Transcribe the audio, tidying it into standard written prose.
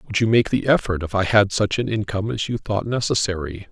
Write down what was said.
Would you make the effort if I had such an income as you thought necessary?